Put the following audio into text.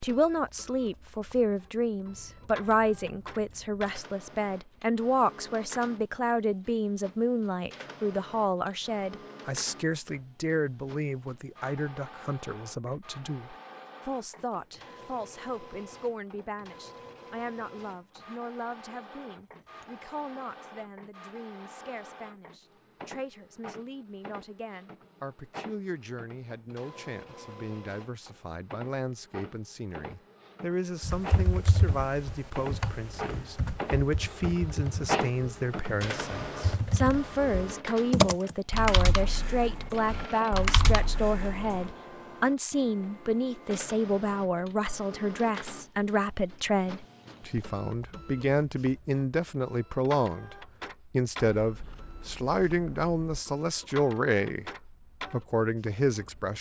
She will not sleep for fear of dreams, but rising quits her restless bed, and walks where some beclouded beams of moonlight through the hall are shed. I scarcely dared believe what the eider-duck hunter was about to do. False thought, false hope in scorn be banished. I am not loved, nor loved have been. Recall not then the dreams scarce vanished. Traitors mislead me not again. Our peculiar journey had no chance of being diversified by landscape and scenery. There is a something which survives deposed princes, and which feeds and sustains their parasites. Some firs coeval with the tower, their straight black boughs stretched o'er her head. Unseen, beneath this sable bower, rustled her dress and rapid tread. She found, began to be indefinitely prolonged, instead of sliding down the celestial ray, according to his expression.